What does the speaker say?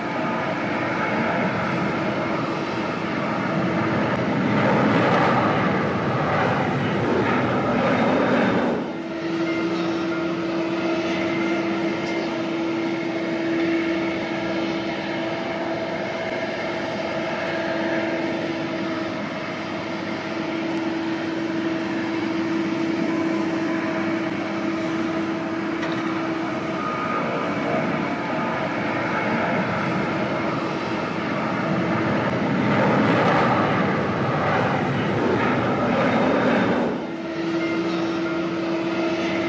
(no speech)